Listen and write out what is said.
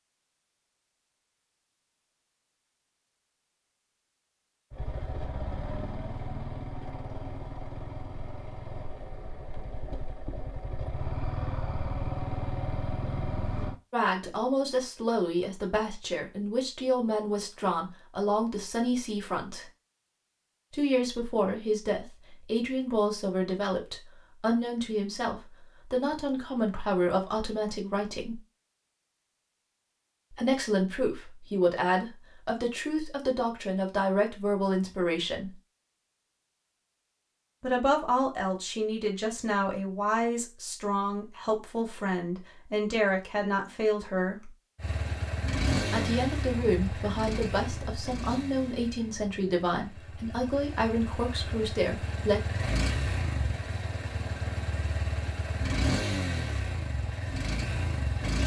Dragged almost as slowly as the bath chair in which the old man was drawn along the sunny seafront. 2 years before his death, Adrian Borlsover developed, unknown to himself, the not uncommon power of automatic writing. An excellent proof, he would add, of the truth of the doctrine of direct verbal inspiration. But above all else, she needed just now a wise, strong, helpful friend, and Derek had not failed her. At the end of the room, behind the bust of some unknown 18th century divine, an ugly iron corkscrew stair led.